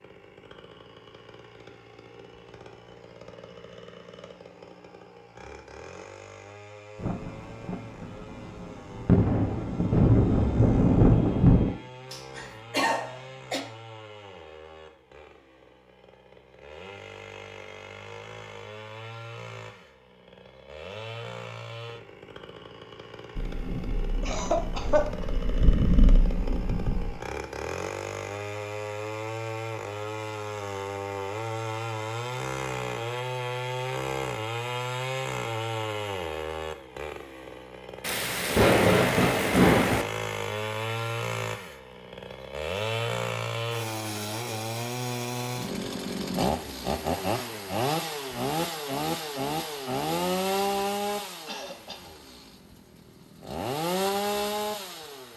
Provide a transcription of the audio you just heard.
(no speech)